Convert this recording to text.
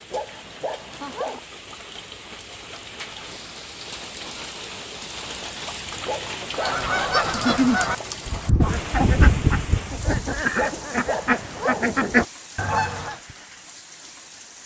(no speech)